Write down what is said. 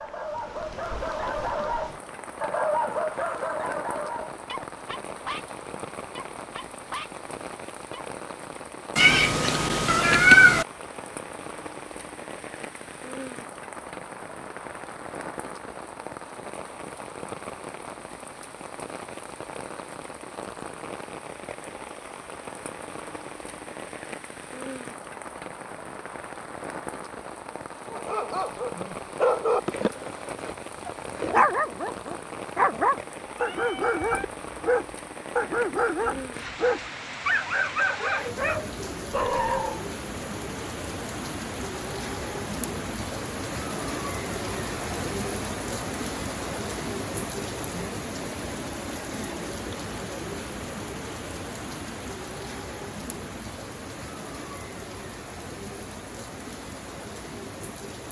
(no speech)